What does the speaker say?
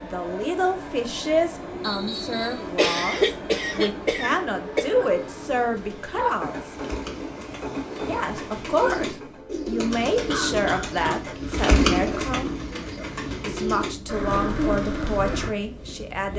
The little fish's answer was, "We cannot do it, sir, because—" "Yes, of course, you may be sure of that," said Mary Comb. "It's much too long for the poetry," she added.